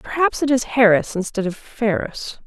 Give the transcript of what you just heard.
Perhaps it is Harris instead of Ferris.